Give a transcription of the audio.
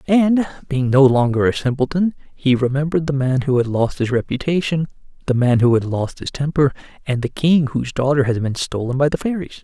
And, being no longer a simpleton, he remembered the man who had lost his reputation, the man who had lost his temper, and the king whose daughter had been stolen by the fairies.